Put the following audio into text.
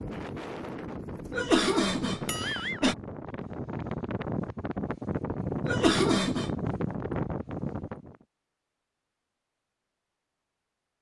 (no speech)